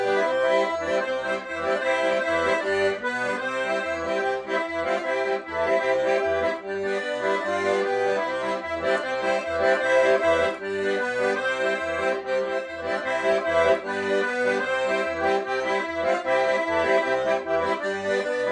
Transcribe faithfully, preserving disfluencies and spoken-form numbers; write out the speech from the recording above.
(no speech)